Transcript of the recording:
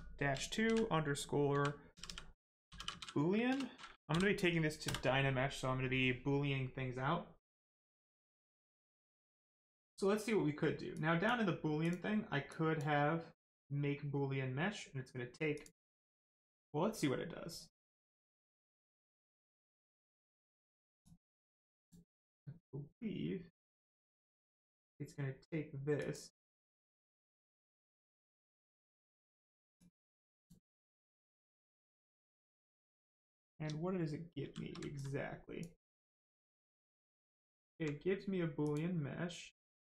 -2 underscore Boolean. I'm going to be taking this to Dynamesh, so I'm going to be Booleaning things out. So let's see what we could do. Now down in the Boolean thing, I could have make Boolean mesh, and it's going to take, well, let's see what it does. I believe it's going to take this and what does it give me exactly? It gives me a Boolean mesh.